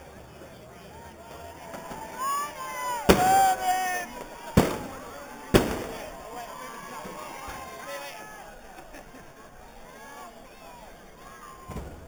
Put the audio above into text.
(no speech)